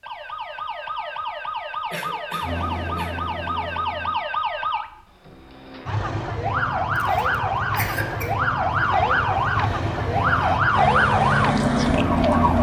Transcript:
(no speech)